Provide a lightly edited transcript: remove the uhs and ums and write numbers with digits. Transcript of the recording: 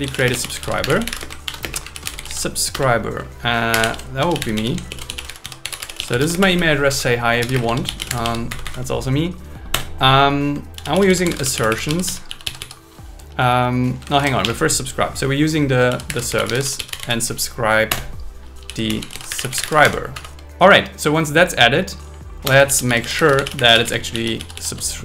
create a subscriber. That will be me. So this is my email address. Say hi if you want. That's also me. And we're using assertions. No, hang on. We first subscribe. So we're using the service and subscribe the subscriber. All right. So once that's added, let's make sure that it's actually